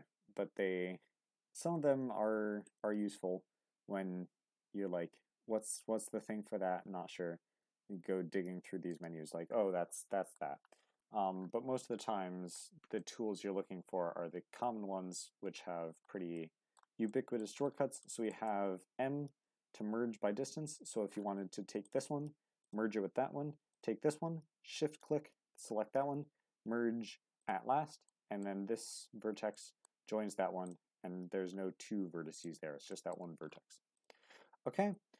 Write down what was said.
but some of them are useful when you're like, what's the thing for that? I'm not sure. You go digging through these menus like, oh, that's that. But most of the times, the tools you're looking for are the common ones, which have pretty ubiquitous shortcuts. So we have M to merge by distance. So if you wanted to take this one, merge it with that one, take this one, shift click, select that one, merge at last, and then this vertex joins that one, and there's no two vertices there, it's just that one vertex. Okay,